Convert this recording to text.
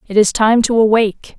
It is time to awake.